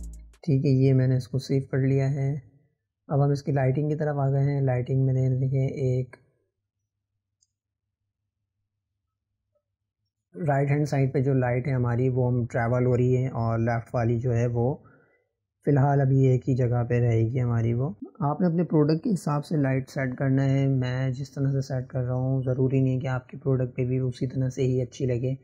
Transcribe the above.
ठीक है, ये मैंने इसको सेव कर लिया है। अब हम इसकी लाइटिंग की तरफ आ गए हैं। लाइटिंग में देखें एक राइट हैंड साइड पे जो लाइट है हमारी वो हम ट्रैवल हो रही है, और लेफ़्ट वाली जो है वो फ़िलहाल अभी एक ही जगह पे रहेगी हमारी। वो आपने अपने प्रोडक्ट के हिसाब से लाइट सेट करना है। मैं जिस तरह से सेट कर रहा हूँ ज़रूरी नहीं कि आपके प्रोडक्ट पे भी उसी तरह से ही अच्छी लगे।